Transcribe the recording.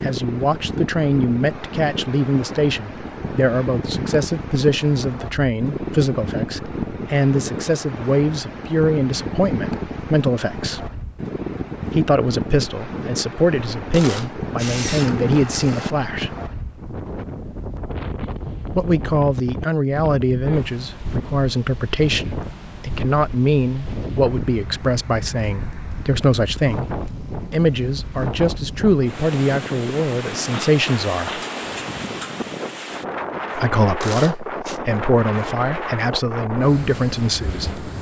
as you watch the train you meant to catch leaving the station. There are both successive positions of the train, physical effects, and the successive waves of fury and disappointment, mental effects. He thought it was a pistol, and supported his opinion by maintaining that he had seen a flash. What we call the unreality of images requires interpretation. It cannot mean what would be expressed by saying, "There's no such thing." Images are just as truly part of the actual world as sensations are. I call up water and pour it on the fire, and absolutely no difference ensues.